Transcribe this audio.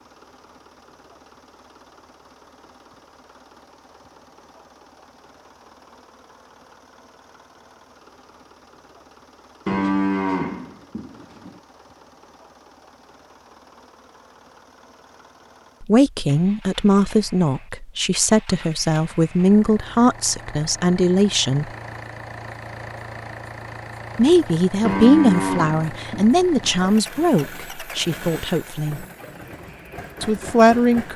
Waking at Martha's knock, she said to herself with mingled heart-sickness and elation, "Maybe there'll be no flower, and then the charm's broke," she thought hopefully. With flattering